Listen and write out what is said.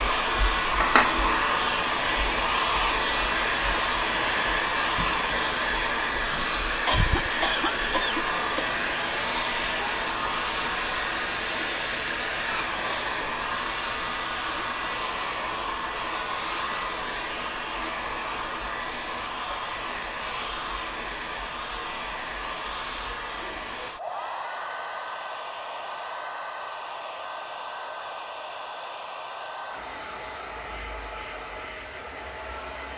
(no speech)